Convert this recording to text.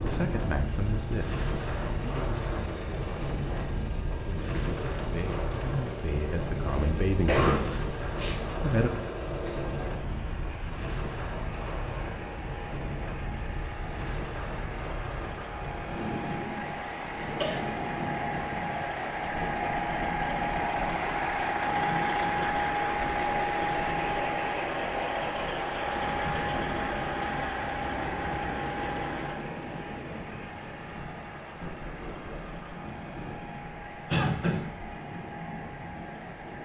The second maxim is this. Whenever you go to bathe, do not bathe at the common bathing place, but at a